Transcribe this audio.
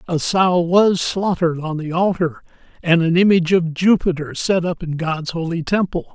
A sow was slaughtered on the altar, and an image of Jupiter set up in God's holy temple.